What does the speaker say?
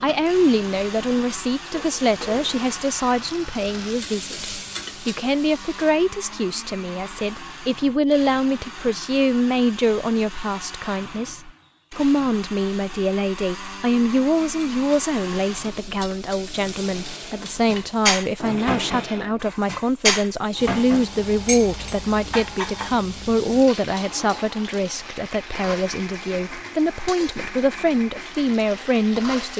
I only know that on receipt of his letter she has decided on paying you a visit. You can be of the greatest use to me, I said, if you will allow me to presume, Major, on your past kindness. Command me, my dear lady. I am yours and yours only, said the gallant old gentleman. At the same time, if I now shut him out of my confidence, I should lose the reward that might yet be to come for all that I had suffered and risked at that perilous interview. An appointment with a friend, a female friend, a most